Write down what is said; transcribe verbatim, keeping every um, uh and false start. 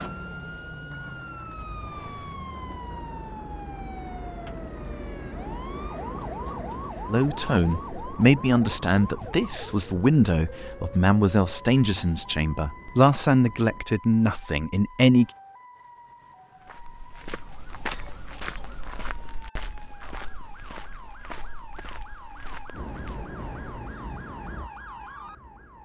Low tone made me understand that this was the window of Mademoiselle Stangerson's chamber. Larsan neglected nothing in any...